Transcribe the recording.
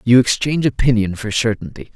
You exchange opinion for certainty.